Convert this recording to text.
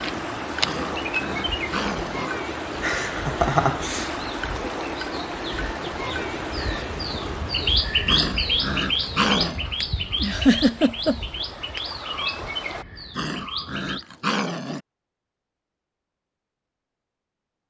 (no speech)